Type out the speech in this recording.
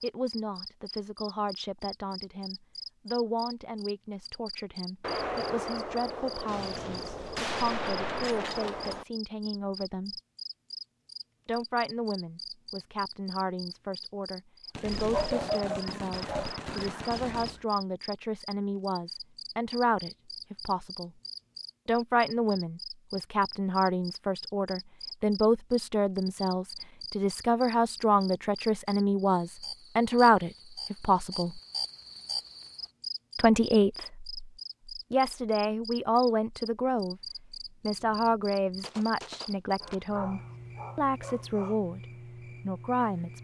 It was not the physical hardship that daunted him, though want and weakness tortured him. It was his dreadful powerlessness to conquer the cruel fate that seemed hanging over them. "Don't frighten the women," was Captain Harding's first order. Then both bestirred themselves to discover how strong the treacherous enemy was, and to rout it, if possible. "Don't frighten the women," was Captain Harding's first order. Then both bestirred themselves to discover how strong the treacherous enemy was, and to rout it, if possible. 28th. Yesterday we all went to the Grove, Mr. Hargrave's much neglected home. Lacks its reward, nor crime its